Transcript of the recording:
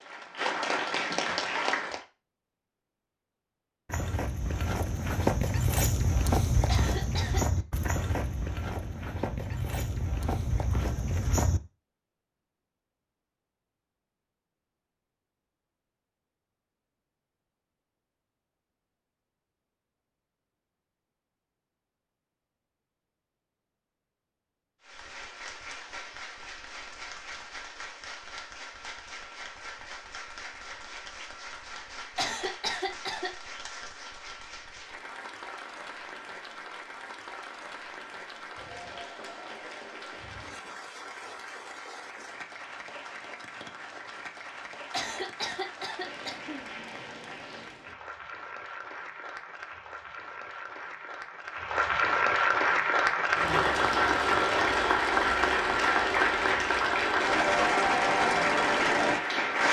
(no speech)